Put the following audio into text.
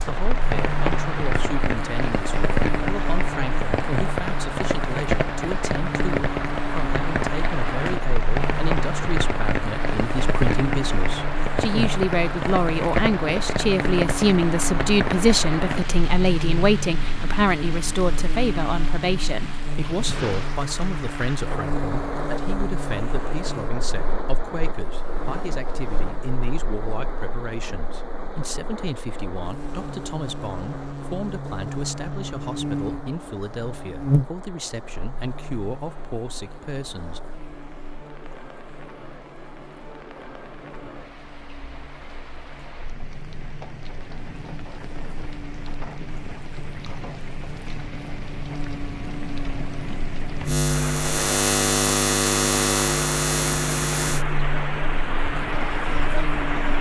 The whole pair on trouble of superintending to call upon Franklin, for he found sufficient leisure to attend to it, from having taken a very able and industrious partner in his printing business. She usually rode with Laurie or Anguish, cheerfully assuming the subdued position befitting a lady-in-waiting, apparently restored to favour on probation. It was thought by some of the friends of Franklin that he would offend the peace-loving sect of Quakers by his activity in these warlike preparations. In 1751, Dr. Thomas Bond formed a plan to establish a hospital in Philadelphia for the reception and cure of poor sick persons.